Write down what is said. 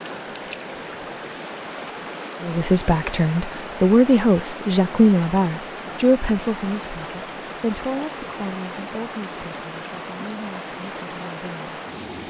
With his back turned, the worthy host, Jacqueline Labarre, drew a pencil from his pocket, then tore off the corner of an old newspaper which was lying in a small table in the room.